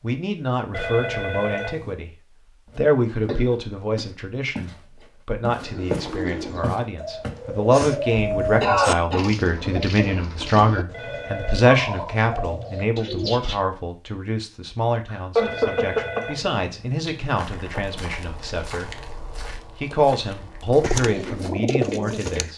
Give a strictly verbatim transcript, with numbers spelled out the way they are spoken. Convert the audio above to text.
We need not refer to remote antiquity. There we could appeal to the voice of tradition, but not to the experience of our audience. For the love of gain would reconcile the weaker to the dominion of the stronger, and the possession of capital enabled the more powerful to reduce the smaller towns to subjection. Besides, in his account of the transmission of the scepter, he calls him the whole period from the Median War to this,